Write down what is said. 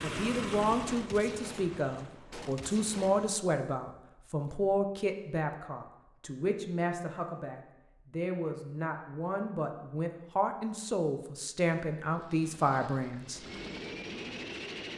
If either wrong too great to speak of, or too small to sweat about, from poor Kit Babcock to rich Master Huckaback, there was not one but went heart and soul for stamping out these firebrands.